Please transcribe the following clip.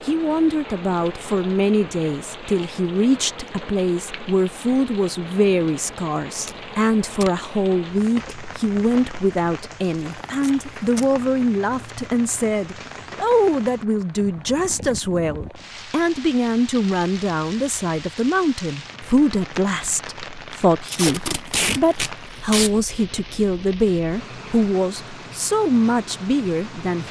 He wandered about for many days till he reached a place where food was very scarce, and for a whole week he went without any. And the Wolverine laughed and said, "Oh, that will do just as well," and began to run down the side of the mountain. "Food at last," thought he. But how was he to kill the bear, who was so much bigger than